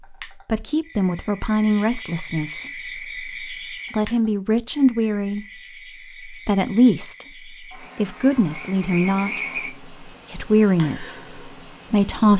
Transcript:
but keep them with repining restlessness. Let him be rich and weary, that at least, if goodness lead him not, yet weariness may toss